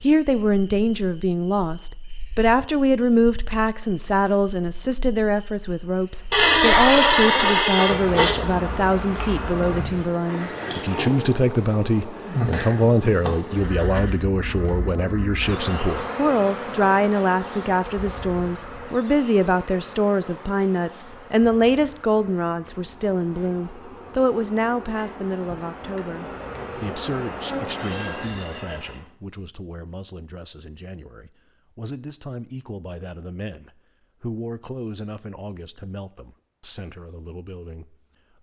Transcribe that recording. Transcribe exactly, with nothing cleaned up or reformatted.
Here they were in danger of being lost, but after we had removed packs and saddles and assisted their efforts with ropes, they all escaped to the side of a ridge about a thousand feet below the timberline. If you choose to take the bounty and come voluntarily, you'll be allowed to go ashore whenever your ship's in port. Quarles, dry and elastic after the storms, were busy about their stores of pine nuts, and the latest goldenrods were still in bloom, though it was now past the middle of October. The absurd extreme of female fashion, which was to wear muslin dresses in January, was at this time equal by that of the men, who wore clothes enough in August to melt them. Center of the little building.